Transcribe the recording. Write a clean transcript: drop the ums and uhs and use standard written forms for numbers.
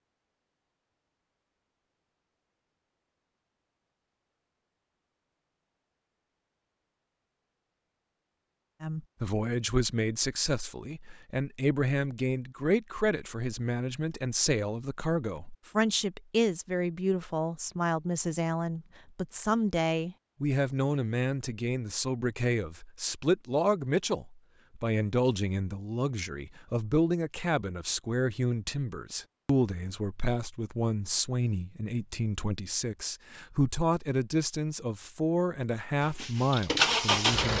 The voyage was made successfully, and Abraham gained great credit for his management and sale of the cargo. "Friendship is very beautiful," smiled Mrs. Allen, "but some day—" "We have known a man to gain the sobriquet of Split Log Mitchell by indulging in the luxury of building a cabin of square-hewn timbers. School days were passed with one Swaney in 1826, who taught at a distance of 4½ miles from the